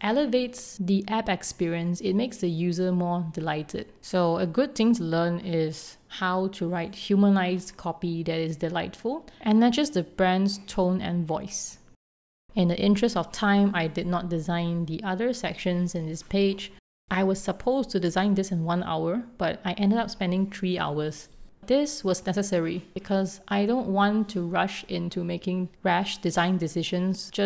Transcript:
elevates the app experience. It makes the user more delighted. So a good thing to learn is how to write humanized copy that is delightful and matches the brand's tone and voice. In the interest of time, I did not design the other sections in this page. I was supposed to design this in 1 hour, but I ended up spending 3 hours. This was necessary because I don't want to rush into making rash design decisions just